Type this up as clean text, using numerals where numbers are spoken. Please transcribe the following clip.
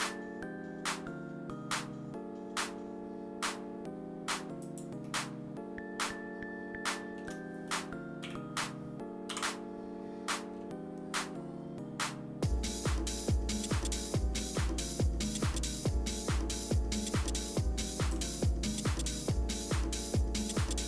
(no speech)